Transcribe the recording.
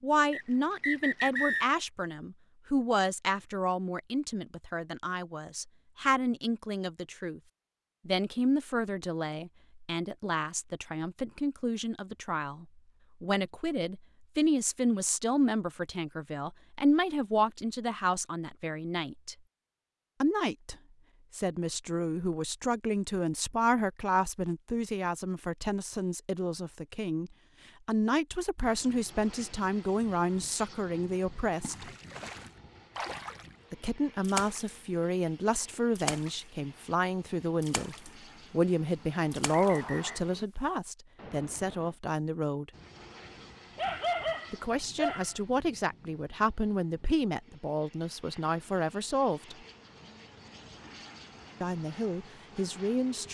Why, not even Edward Ashburnham, who was, after all, more intimate with her than I was, had an inkling of the truth. Then came the further delay, and at last the triumphant conclusion of the trial. When acquitted, Phineas Finn was still member for Tankerville, and might have walked into the house on that very night. "A night," said Miss Drew, who was struggling to inspire her class with enthusiasm for Tennyson's Idylls of the King. "A knight was a person who spent his time going round succouring the oppressed." The kitten, a mass of fury and lust for revenge, came flying through the window. William hid behind a laurel bush till it had passed, then set off down the road. The question as to what exactly would happen when the pea met the baldness was now forever solved. Down the hill, his range